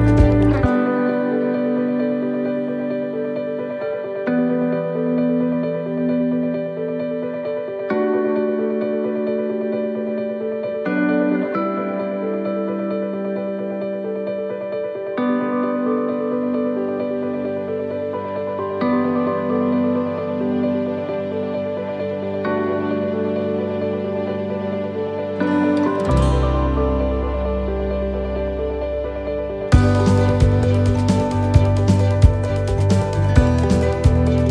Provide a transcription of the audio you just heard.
(no speech)